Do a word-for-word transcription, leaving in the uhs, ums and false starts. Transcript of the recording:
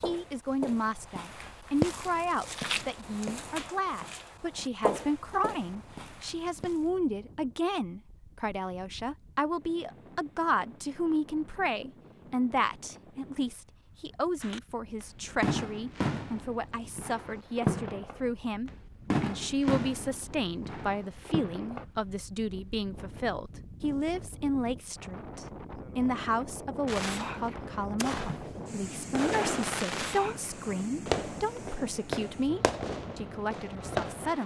He is going to Moscow, and you cry out that you are glad. But she has been crying. She has been wounded again, cried Alyosha. I will be a god to whom he can pray, and that, at least, he owes me for his treachery and for what I suffered yesterday through him. And she will be sustained by the feeling of this duty being fulfilled. He lives in Lake Street, in the house of a woman called Kalamoka. Please, for mercy's sake, don't scream. Don't persecute me. She collected herself suddenly